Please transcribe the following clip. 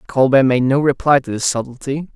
Colbert made no reply to this subtlety,